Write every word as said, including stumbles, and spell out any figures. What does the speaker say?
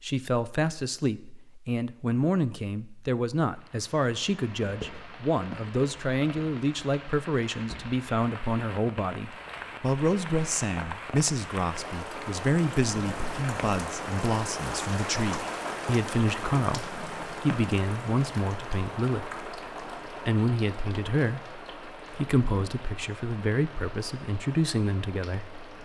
She fell fast asleep, and when morning came, there was not, as far as she could judge, one of those triangular leech-like perforations to be found upon her whole body. While Rosebreast sang, Missus Grosbeak was very busily picking buds and blossoms from the tree. He had finished Carl. He began once more to paint Lilith, and when he had painted her, he composed a picture for the very purpose of introducing them together.